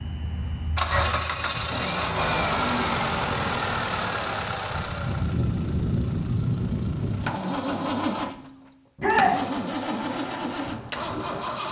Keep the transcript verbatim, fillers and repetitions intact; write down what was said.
(no speech)